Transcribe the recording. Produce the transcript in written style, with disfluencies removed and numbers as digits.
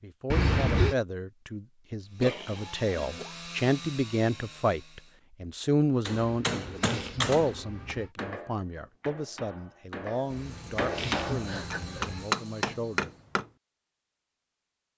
Before he had a feather to his bit of a tail, Shanty began to fight, and soon was known as the most quarrelsome chick in the farmyard. All of a sudden a long, dark stream came over my shoulder.